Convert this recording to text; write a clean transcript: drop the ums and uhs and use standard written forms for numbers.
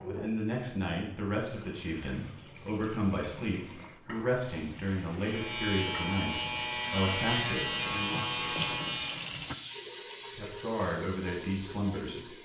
And the next night, the rest of the chieftains, overcome by sleep, were resting during the latest period of the night, while a casket and watchers kept guard over their deep slumbers.